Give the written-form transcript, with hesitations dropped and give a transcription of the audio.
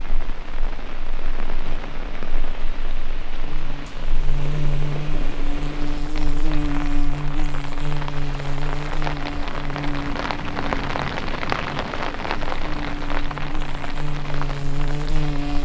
(no speech)